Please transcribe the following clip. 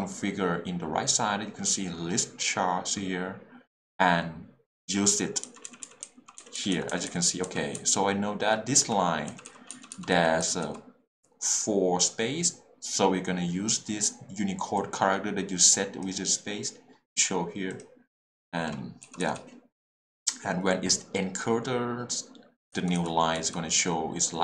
figure in the right side, you can see list charts here and use it here. As you can see, okay, so I know that this line there's 4 space, so we're gonna use this Unicode character that you set with the space show here, and yeah, and when it's encoded, the new line is gonna show is like